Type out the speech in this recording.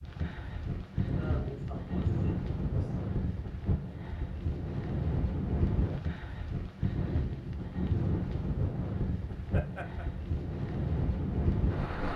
(no speech)